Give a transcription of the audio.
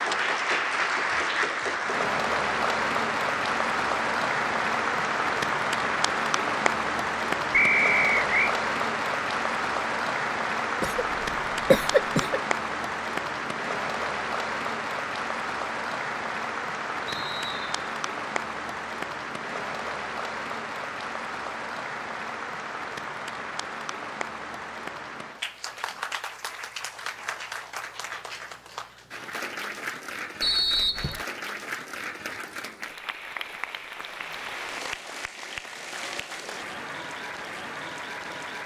(no speech)